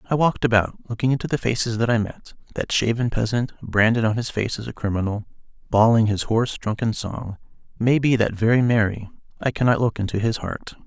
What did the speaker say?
I walked about, looking into the faces that I met, that shaven peasant, branded on his face as a criminal, bawling his hoarse, drunken song, maybe that very Mary. I cannot look into his heart.